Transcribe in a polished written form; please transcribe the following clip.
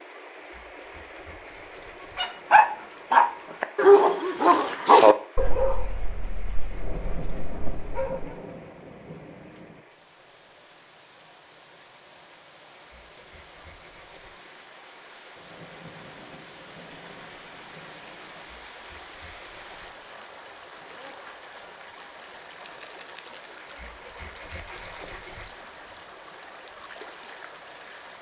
So